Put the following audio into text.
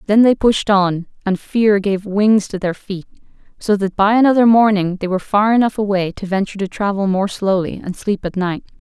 Then they pushed on, and fear gave wings to their feet, so that by another morning they were far enough away to venture to travel more slowly and sleep at night.